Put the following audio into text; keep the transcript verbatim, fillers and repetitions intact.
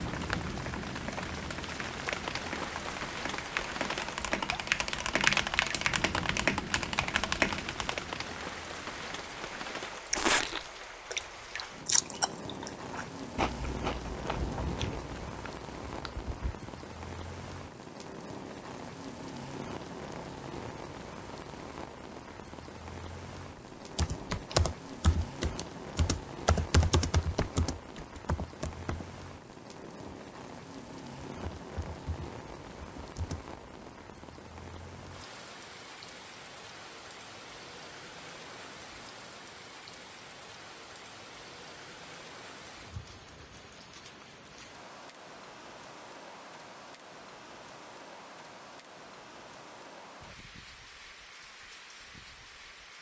(no speech)